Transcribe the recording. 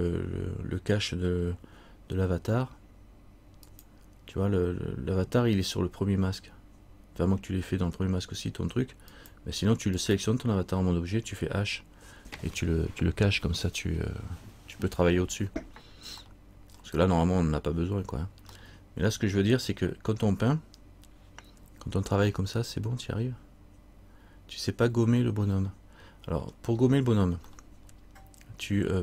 le cache de l'avatar. Tu vois, l'avatar il est sur le premier masque. Enfin, à moins que tu l'aies fait dans le premier masque aussi ton truc. Mais sinon tu le sélectionnes ton avatar en mode objet, tu fais H et tu le caches comme ça, tu peux travailler au-dessus. Parce que là normalement on n'en a pas besoin quoi. Mais là ce que je veux dire c'est que quand on peint, quand on travaille comme ça, c'est bon, tu y arrives. Tu sais pas gommer le bonhomme. Alors pour gommer le bonhomme, tu